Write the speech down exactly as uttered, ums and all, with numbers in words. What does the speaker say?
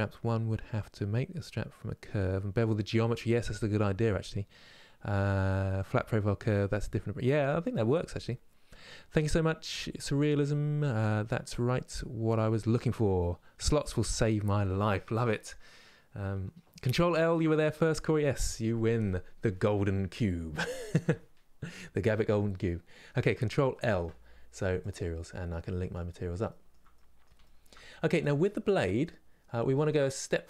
Perhaps one would have to make the strap from a curve and bevel the geometry. Yes, that's a good idea actually. Uh, flat profile curve, that's different. Yeah, I think that works actually. Thank you so much, Surrealism. Uh, that's right, what I was looking for. Slots will save my life. Love it. Um, Control L, you were there first, Corey. Yes, you win the golden cube. The Gabbitt golden cube. Okay, Control L. So materials, and I can link my materials up. Okay, now with the blade, uh, we want to go a step